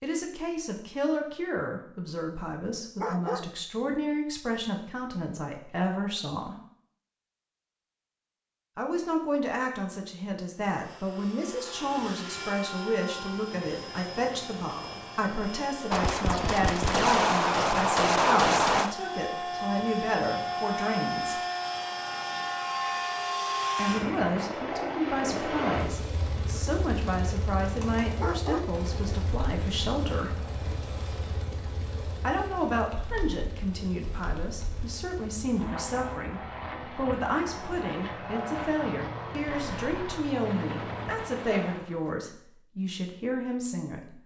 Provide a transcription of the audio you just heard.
"It is a case of kill or cure," observed Pybus, with the most extraordinary expression of countenance I ever saw. I was not going to act on such a hint as that, but when Mrs. Chalmers expressed a wish to look at it, I fetched the bottle. I protest that I smelt Daddy's development of the Cassidy house, and took it, till I knew better, for drains. As it was, it took me by surprise. So much by surprise that my first impulse was to fly for shelter. "I don't know about pungent," continued Pybus, who certainly seemed to be suffering, "for with the ice pudding, it's a failure. Here's 'Drink to Me Only.' That's a favourite of yours. You should hear him sing it.